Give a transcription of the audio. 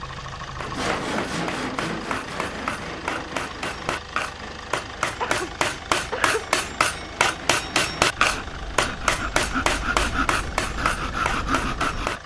(no speech)